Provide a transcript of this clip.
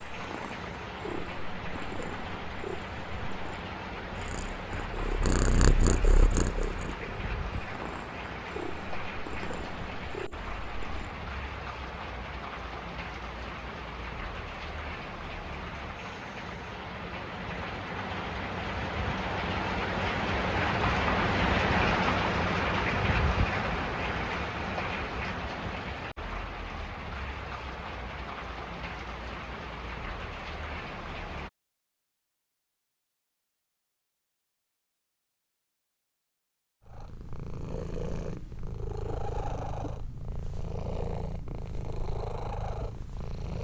(no speech)